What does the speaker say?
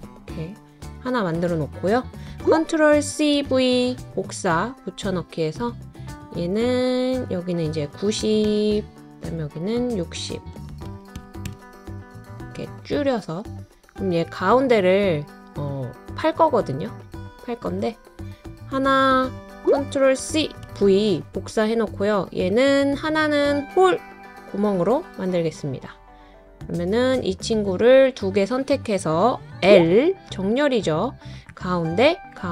이렇게 하나 만들어 놓고요. 컨트롤 CV 복사 붙여넣기 해서 얘는 여기는 이제 90, 그다음에 여기는 60 이렇게 줄여서, 그럼 얘 가운데를 팔 거거든요. 팔 건데 하나 컨트롤 CV 복사해 놓고요. 얘는 하나는 홀 구멍으로 만들겠습니다. 그러면은 이 친구를 2개 선택해서 L 정렬이죠. 가운데